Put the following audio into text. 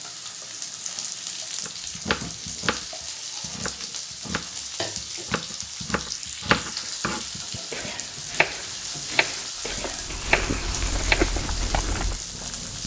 (no speech)